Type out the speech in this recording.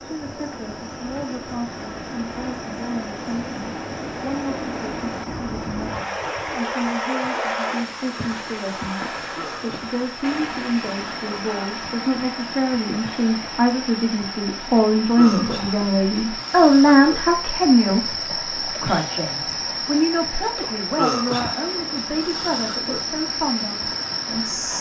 This is separate, a small departure from policy dominant countries, one not supporting strategic emergence, and from the rules that have been pre-considered, which those previously engaged for the war does not necessarily ensure either the dignity or enjoyment of the young lady. Oh, ma'am, how can you? Cried Jane, when you know perfectly well you are our own little baby brother that we're so fond of.